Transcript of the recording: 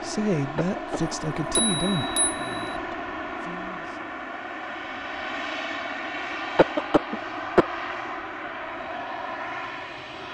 Say, that fits like a T, don't it?